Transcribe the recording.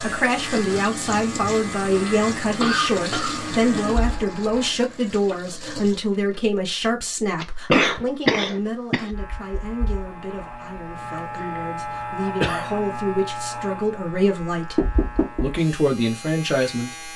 A crash from the outside followed by a yell cut him short. Then blow after blow shook the doors until there came a sharp snap. A clinking of metal and a triangular bit of iron fell inwards, leaving a hole through which struggled a ray of light. Looking toward the enfranchisement,